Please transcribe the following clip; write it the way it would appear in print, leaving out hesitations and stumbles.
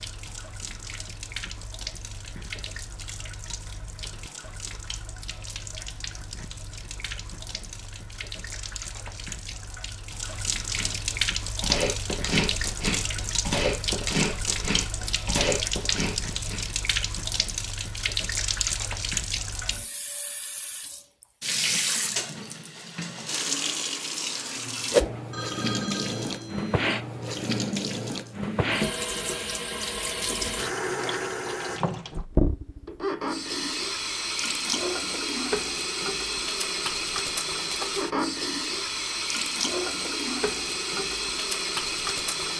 (no speech)